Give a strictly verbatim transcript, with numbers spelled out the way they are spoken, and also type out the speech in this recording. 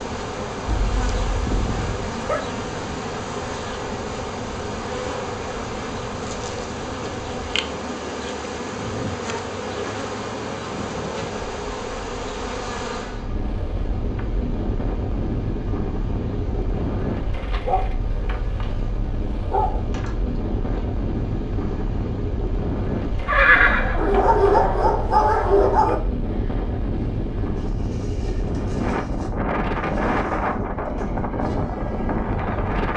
(no speech)